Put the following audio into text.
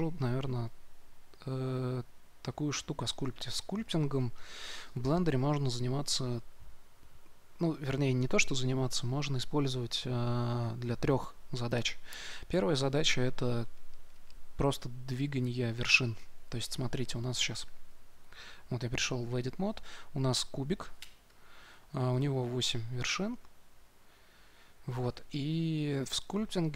Наверное, такую штуку о скульпте. Скульптингом в Blender можно заниматься, ну, вернее, не то, что заниматься, можно использовать для 3 задач. Первая задача — это просто двигание вершин. То есть, смотрите, у нас сейчас, вот я пришел в Edit Mode, у нас кубик, у него 8 вершин. Вот, и в скульптинге